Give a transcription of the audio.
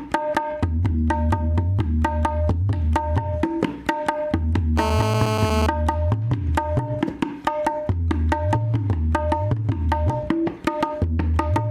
(no speech)